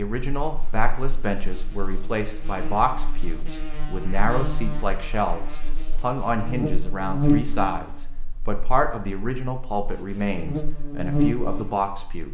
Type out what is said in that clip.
The original backless benches were replaced by box pews with narrow seats like shelves, hung on hinges around 3 sides, but part of the original pulpit remains and a few of the box pews.